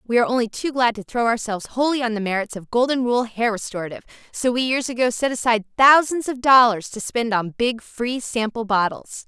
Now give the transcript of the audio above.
We are only too glad to throw ourselves wholly on the merits of Golden Rule Hair Restorative, so we years ago set aside thousands of dollars to spend on big free sample bottles.